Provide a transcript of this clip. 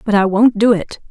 but I won't do it.